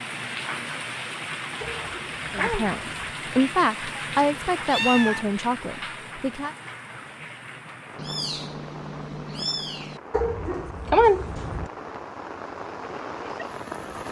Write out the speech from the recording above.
I can't. In fact, I expect that one will turn chocolate. The cat... Come on.